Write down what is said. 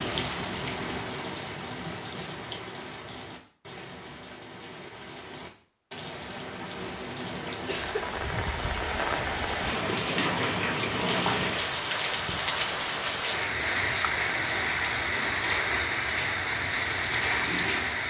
(no speech)